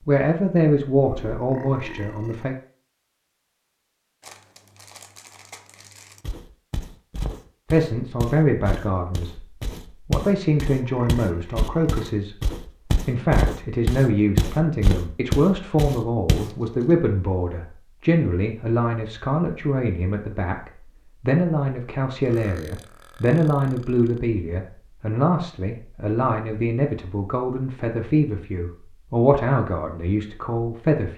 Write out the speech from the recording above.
Wherever there is water or moisture on the face, pheasants are very bad gardeners. What they seem to enjoy most are crocuses. In fact, it is no use planting them. Its worst form of all was the ribbon border, generally a line of scarlet geranium at the back, then a line of calceolaria, then a line of blue lobelia, and lastly a line of the inevitable golden feather feverfew, or what our gardener used to call feather